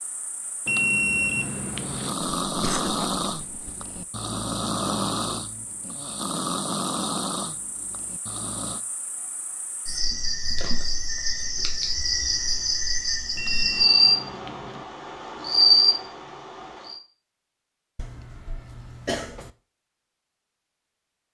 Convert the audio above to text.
(no speech)